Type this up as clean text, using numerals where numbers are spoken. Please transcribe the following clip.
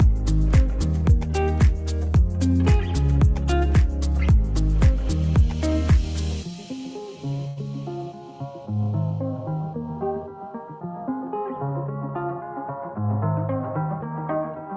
(no speech)